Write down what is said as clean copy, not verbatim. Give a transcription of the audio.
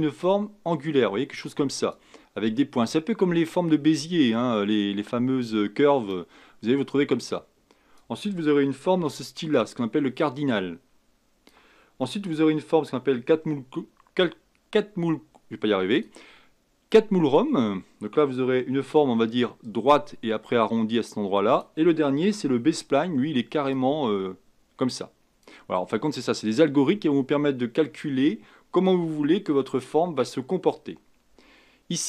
une forme angulaire, vous voyez, quelque chose comme ça, avec des points. C'est un peu comme les formes de Bézier, hein, les fameuses curves, vous allez vous trouver comme ça. Ensuite, vous aurez une forme dans ce style-là, ce qu'on appelle le cardinal. Ensuite, vous aurez une forme, ce qu'on appelle 4 moules, je vais pas y arriver, 4 moules Rome. Donc là, vous aurez une forme, on va dire, droite et après arrondie à cet endroit-là. Et le dernier, c'est le B-spline, lui, il est carrément comme ça. Voilà, en fin de compte, c'est ça, c'est des algorithmes qui vont vous permettre de calculer comment vous voulez que votre forme va se comporter. Ici,